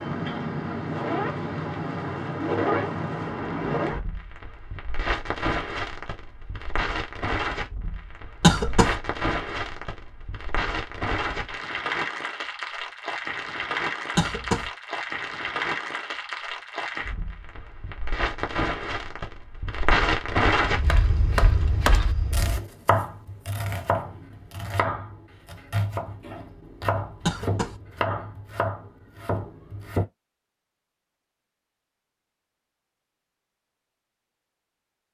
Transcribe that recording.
(no speech)